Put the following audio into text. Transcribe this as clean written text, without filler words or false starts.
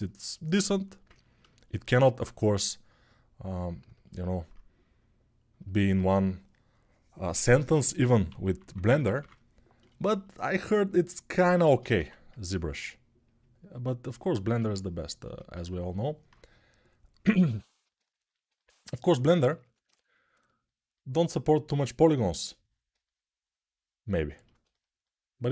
it's decent. It cannot, of course, you know, be in one sentence even with Blender, but I heard it's kind of okay, ZBrush. But of course Blender is the best, as we all know. Of course Blender don't support too much polygons, maybe.